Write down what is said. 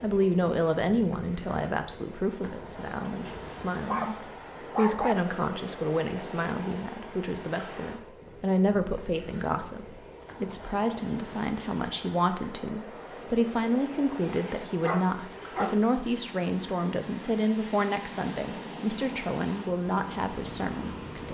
"I believe no ill of any one until I have absolute proof of it," said Allen, smiling. He was quite unconscious what a winning smile he had, which was the best sort. "And I never put faith in gossip." It surprised him to find how much he wanted to, but he finally concluded that he would not. "If a northeast rainstorm doesn't set in before next Sunday, Mr. Trowan will not have his sermon," Nick stated.